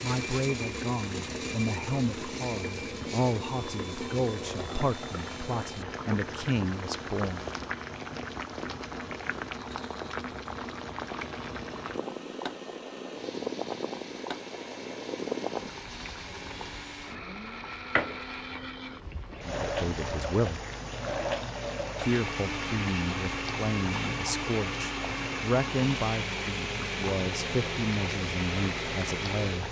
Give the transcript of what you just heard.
My brave are gone, and the helmet hard, all haughty with gold shall part from plotting, and a king is born. David his will. Fearful fiend with flame and scorch, reckoned by feet was 50 measures in length as it lay.